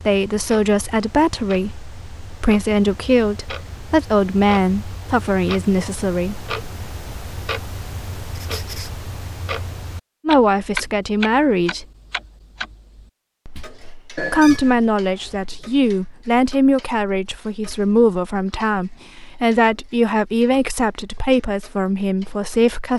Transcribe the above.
day the soldiers at the battery. Prince Andrew killed. That old man. Suffering is necessary. My wife is getting married. Come to my knowledge that you lent him your carriage for his removal from town, and that you have even accepted papers from him for safe custody.